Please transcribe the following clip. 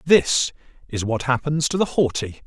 This is what happens to the haughty.